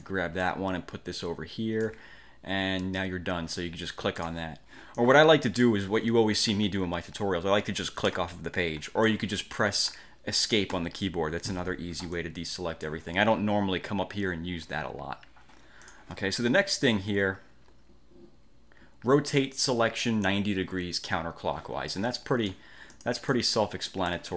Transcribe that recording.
grab that one and put this over here, and now you're done. So you can just click on that. Or what I like to do is what you always see me do in my tutorials. I like to just click off of the page, or you could just press escape on the keyboard. That's another easy way to deselect everything. I don't normally come up here and use that a lot. Okay, so the next thing here, rotate selection 90 degrees counterclockwise, and that's pretty self-explanatory.